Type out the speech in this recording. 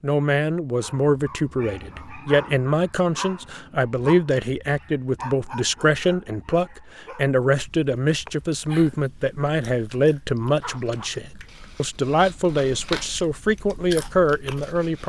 No man was more vituperated, yet in my conscience I believe that he acted with both discretion and pluck, and arrested a mischievous movement that might have led to much bloodshed. Those delightful days which so frequently occur in the early part